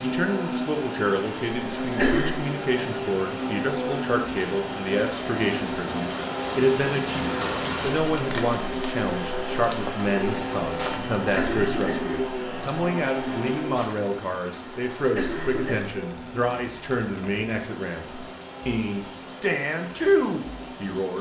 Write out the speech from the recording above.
Returning to the swivel chair located between the huge communications board, the adjustable chart table, and the astrogation prism, it had been achieved, but no one had wanted to challenge Sharpless Manning's tongue and come to ask for his rescue. Tumbling out of the gleaming monorail cars, they froze to quick attention. Their eyes turned to the main exit ramp. "Stand to!" he roared.